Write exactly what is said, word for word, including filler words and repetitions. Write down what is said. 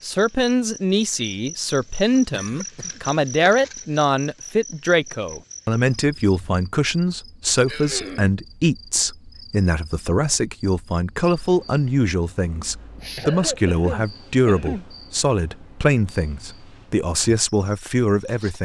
Serpens nisi serpentum comederit non fit Draco. Alimentive, you'll find cushions, sofas, and eats. In that of the thoracic, you'll find colourful, unusual things. The muscular will have durable, solid, plain things. The osseous will have fewer of everything.